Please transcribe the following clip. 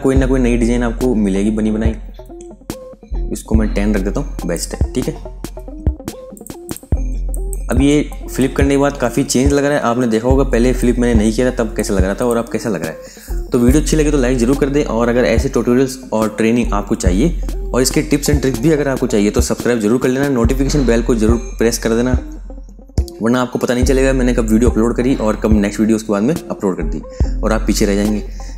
कोई ना कोई नई डिज़ाइन आपको मिलेगी बनी बनाई। इसको मैं 10 रख देता हूँ, बेस्ट है, ठीक है। अब ये फ्लिप करने के बाद काफ़ी चेंज लग रहा है। आपने देखा होगा पहले फ्लिप मैंने नहीं किया था तब कैसा लग रहा था और अब कैसा लग रहा है। तो वीडियो अच्छी लगे तो लाइक ज़रूर कर दें, और अगर ऐसे ट्यूटोरियल्स और ट्रेनिंग आपको चाहिए और इसके टिप्स एंड ट्रिक्स भी अगर आपको चाहिए तो सब्सक्राइब जरूर कर लेना, नोटिफिकेशन बेल को जरूर प्रेस कर देना, वरना आपको पता नहीं चलेगा मैंने कब वीडियो अपलोड करी और कब नेक्स्ट वीडियो उसके बाद में अपलोड कर दी और आप पीछे रह जाएंगे।